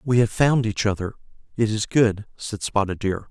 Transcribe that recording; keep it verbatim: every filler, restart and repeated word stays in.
"We have found each other. It is good," said Spotted Deer.